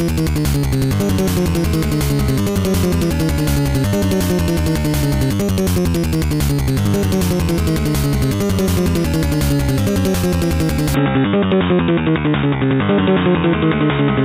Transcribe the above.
(no speech)